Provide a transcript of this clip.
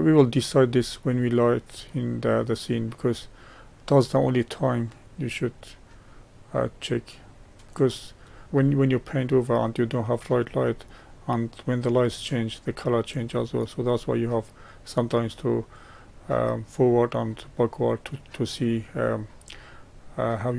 We will decide this when we light in the scene, because that's the only time you should check, because when you paint over and you don't have right light, and when the lights change, the color change as well. So that's why you have sometimes to forward and backward to see how